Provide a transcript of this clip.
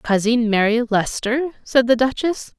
"Cousin Mary Leicester?" said the Duchess.